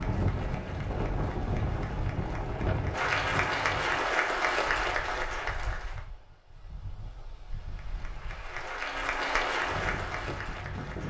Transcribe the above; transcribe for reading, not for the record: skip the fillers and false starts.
(no speech)